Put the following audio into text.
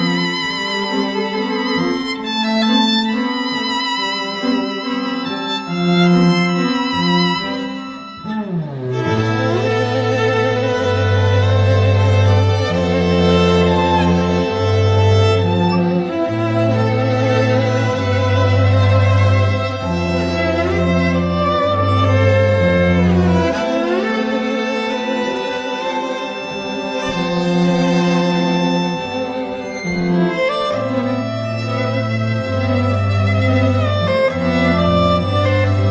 (no speech)